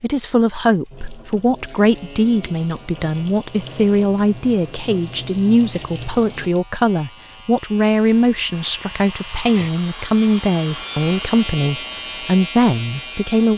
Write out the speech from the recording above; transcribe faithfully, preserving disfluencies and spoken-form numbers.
It is full of hope, for what great deed may not be done, what ethereal idea caged in music or poetry or colour, what rare emotion struck out of pain in the coming day in company, and then became a